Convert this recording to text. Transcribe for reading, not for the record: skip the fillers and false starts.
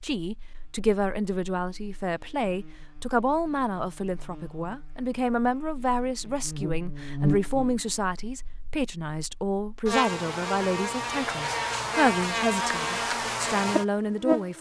She, to give her individuality fair play, took up all manner of philanthropic work and became a member of various rescuing and reforming societies patronized or presided over by ladies of titles. Hervey hesitated, standing alone in the doorway